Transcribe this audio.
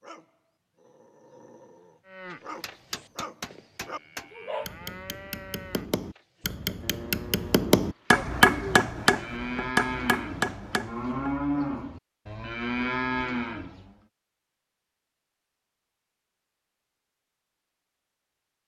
(no speech)